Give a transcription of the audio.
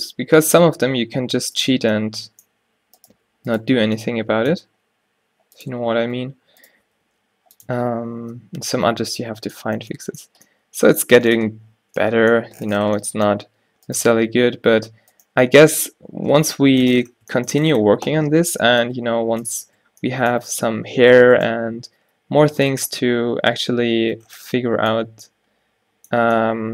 because some of them you can just cheat and not do anything about it, if you know what I mean. And some others you have to find fixes. So it's getting better, you know, it's not necessarily good, but I guess once we continue working on this, and you know, once we have some hair and more things to actually figure out